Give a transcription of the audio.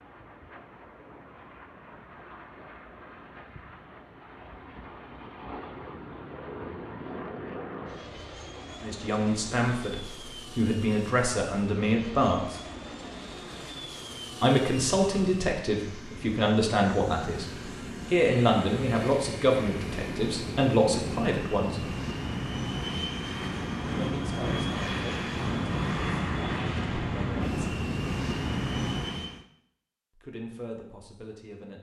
Mr. young Stamford, who had been a dresser under me at Bath. I'm a consulting detective, if you can understand what that is. Here in London we have lots of government detectives and lots of private ones. Could infer the possibility of an